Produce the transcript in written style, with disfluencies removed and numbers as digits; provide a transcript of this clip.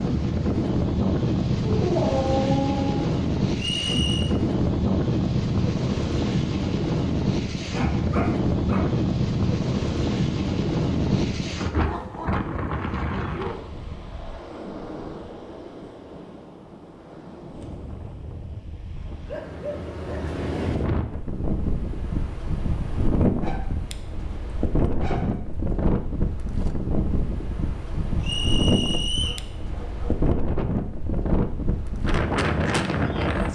(no speech)